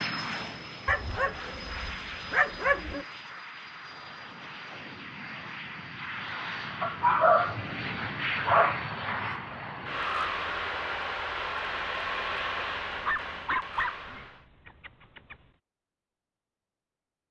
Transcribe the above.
(no speech)